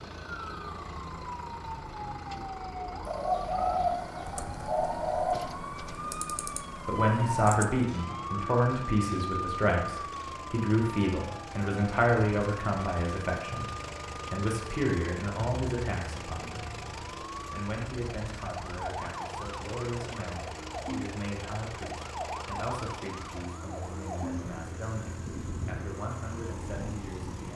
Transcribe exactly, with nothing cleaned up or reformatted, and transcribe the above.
But when he saw her beaten and torn to pieces with the stripes, he grew feeble and was entirely overcome by his affection, and was superior in all his attacks upon her. And when he had been conqueror after so glorious a manner, he was made high priest, and also freed the Jews from the dominion of Macedonia, after one hundred and seventy years of